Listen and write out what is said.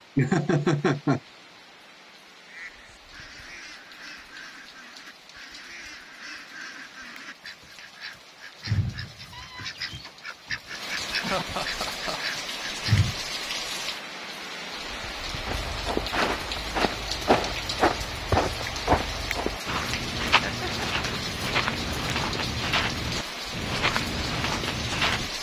(no speech)